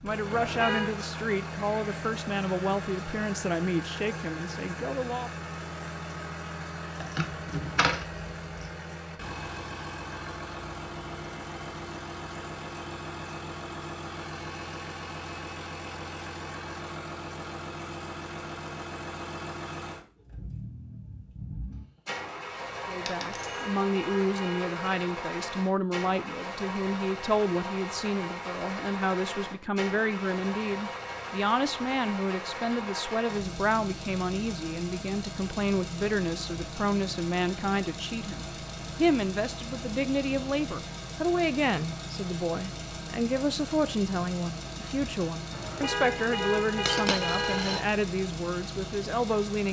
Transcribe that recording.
I might rush out into the street, call the first man of a wealthy appearance that I meet, shake him, and say, "Go to law." Back among the ooze and near the hiding place to Mortimer Lightwood, to whom he told what he had seen of the girl, and how this was becoming very grim indeed. The honest man who had expended the sweat of his brow became uneasy, and began to complain with bitterness of the proneness of mankind to cheat him. Him invested with the dignity of labor. "Cut away again," said the boy, "and give us a fortune-telling one, a future one." The inspector had delivered his summing up, and had added these words, with his elbows leaning